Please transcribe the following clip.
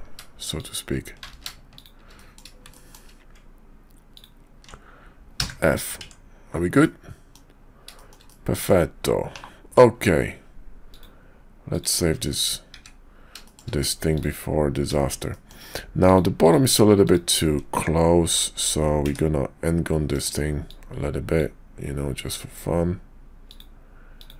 so to speak. F. Are we good? Perfetto. Okay. Let's save this thing before disaster. Now the bottom is a little bit too close, so we're gonna end gun this thing a little bit, you know, just for fun.